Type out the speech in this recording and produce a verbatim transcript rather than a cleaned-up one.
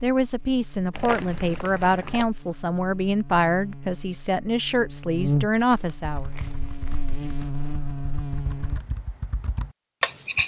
There was a piece in the Portland paper about a counsel somewhere being fired because he sat in his shirt sleeves during office hours.